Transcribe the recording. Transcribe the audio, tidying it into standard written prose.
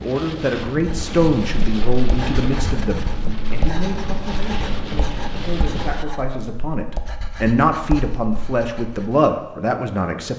ordered that a great stone should be rolled into the midst of them, and he made proclamation, told his sacrifices upon it, and not feed upon the flesh with the blood, for that was not acceptable.